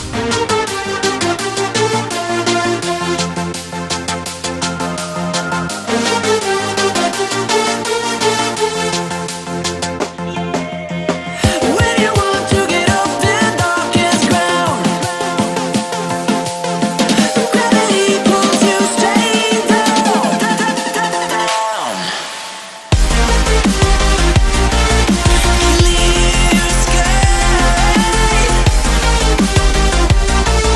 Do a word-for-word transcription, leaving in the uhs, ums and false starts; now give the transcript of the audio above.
(no speech)